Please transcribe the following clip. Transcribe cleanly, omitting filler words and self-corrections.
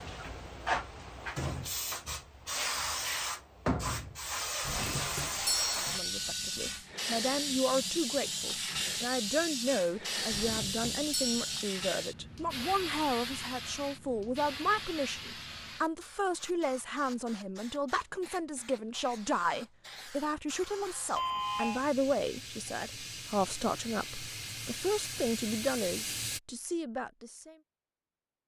Madame, you are too grateful, and I don't know as you have done anything much to deserve it. Not one hair of his head shall fall without my permission, and the first who lays hands on him until that consent is given shall die, if I have to shoot him myself. And by the way, she said, half starting up, the first thing to be done is to see about this same...